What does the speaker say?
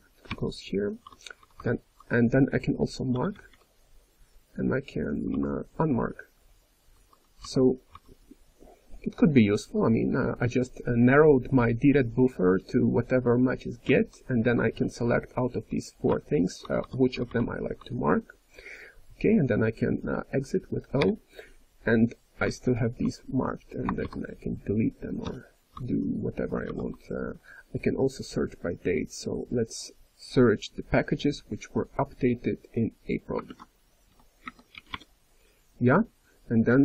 goes here. And then I can also mark, and I can unmark. So it could be useful. I mean, I just narrowed my DRED buffer to whatever matches get, and then I can select out of these 4 things which of them I like to mark. Okay, and then I can exit with O, and I still have these marked, and then I can delete them or do whatever I want. I can also search by date. So let's search the packages which were updated in April. Yeah, and then